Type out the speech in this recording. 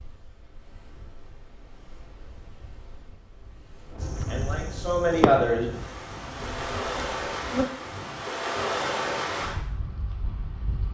And like so many others,